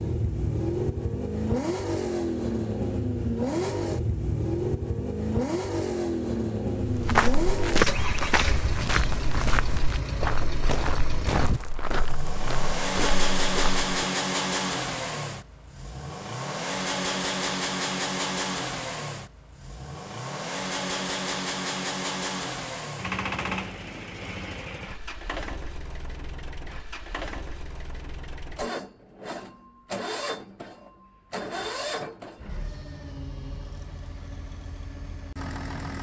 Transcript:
(no speech)